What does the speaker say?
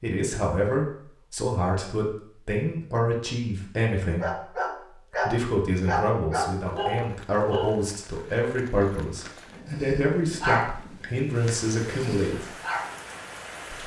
It is, however, so hard to attain or achieve anything. Difficulties and troubles without end are opposed to every purpose, and at every step, hindrances accumulate.